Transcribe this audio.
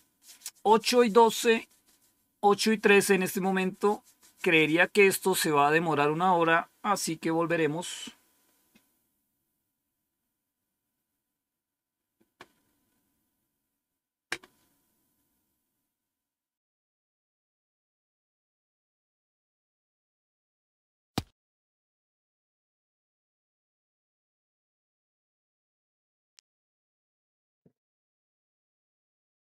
8 y 12, 8 y 13 en este momento. Creería que esto se va a demorar 1 hora, así que volveremos.